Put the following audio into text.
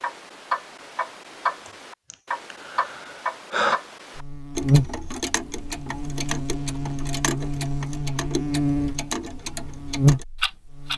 (no speech)